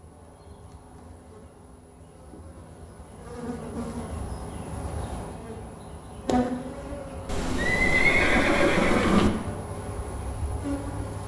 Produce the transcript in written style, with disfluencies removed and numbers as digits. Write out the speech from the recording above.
(no speech)